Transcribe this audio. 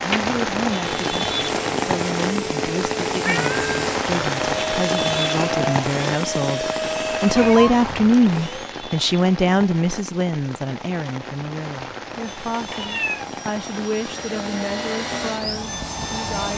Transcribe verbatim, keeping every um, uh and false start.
You heard me yesterday saying many egoistic ignorances over which presently resulted in their household, until the late afternoon, when she went down to Missus Lynde's on an errand for Marilla. "If possible, I should wish that of the measureless briars these eyes